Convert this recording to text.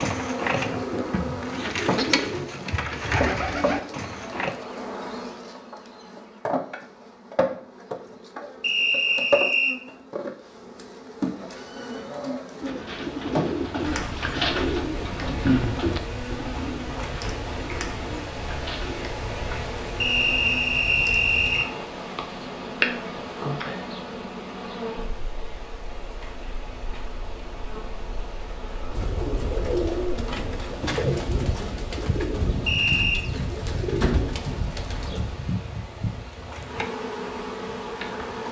(no speech)